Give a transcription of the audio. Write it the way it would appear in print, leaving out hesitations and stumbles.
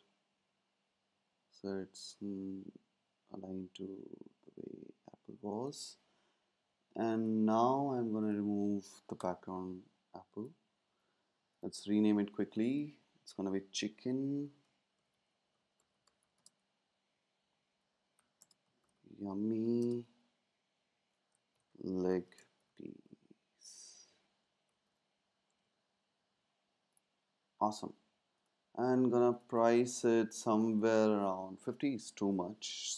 So it's aligned to the way Apple was. And now I'm going to remove the background Apple. Let's rename it quickly. It's going to be chicken yummy leg piece. Awesome. I'm gonna price it somewhere around 50 is too much,